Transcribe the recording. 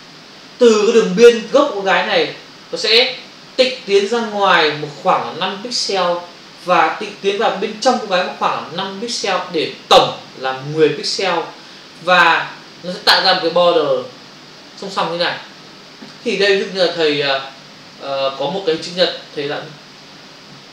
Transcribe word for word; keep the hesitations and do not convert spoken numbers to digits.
Từ cái đường biên gốc của cái này nó sẽ tịnh tiến ra ngoài một khoảng năm pixel và tịnh tiến vào bên trong của cái một khoảng năm pixel để tổng là mười pixel, và nó sẽ tạo ra một cái border song song như này. Thì đây ví dụ như là thầy uh, có một cái chữ nhật, thầy đã